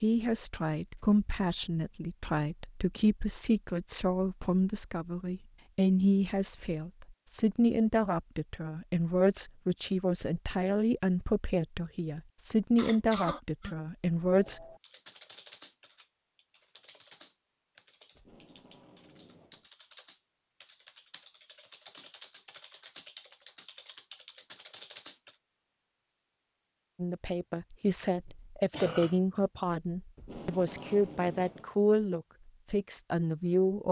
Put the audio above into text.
He has compassionately tried, to keep a secret so from discovery, and he has failed. Sydney interrupted her in words which she was entirely unprepared to hear. Sydney interrupted her in words. In the paper, he said, after begging her pardon. He was killed by that cruel look fixed on the view